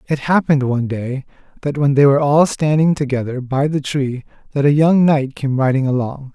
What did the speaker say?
It happened one day that when they were all standing together by the tree, that a young knight came riding along.